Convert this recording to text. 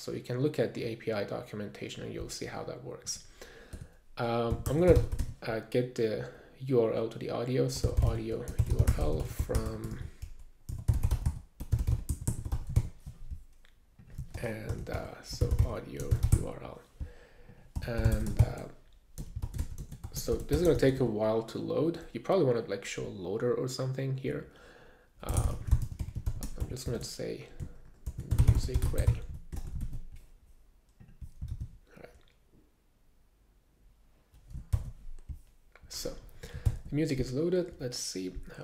So you can look at the API documentation and you'll see how that works. I'm going to get the URL to the audio. So audio URL from, and so audio URL. And so this is going to take a while to load. You probably want to like show a loader or something here. I'm just going to say music ready. All right. So the music is loaded. Let's see how